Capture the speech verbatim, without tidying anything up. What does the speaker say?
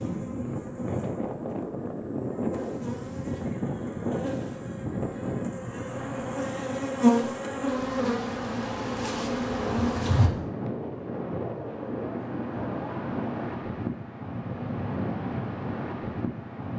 (no speech)